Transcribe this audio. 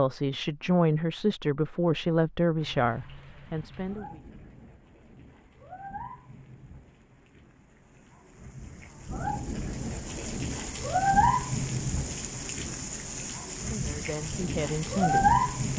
Elsie should join her sister before she left Derbyshire, and spend a week. Sooner than he had intended.